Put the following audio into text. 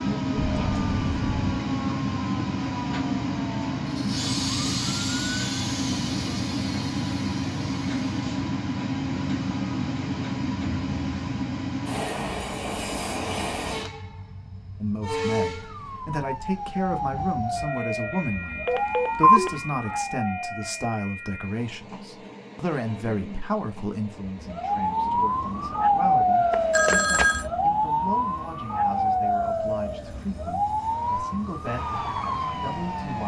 Most men, and that I take care of my room somewhat as a woman might, though this does not extend to the style of decorations. Other and very powerful influencing tramps toward homosexuality is that in the low lodging houses they are obliged to frequent, a single bed is double to one.